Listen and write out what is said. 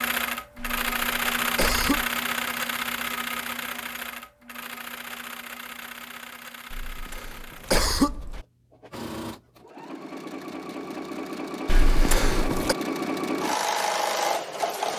(no speech)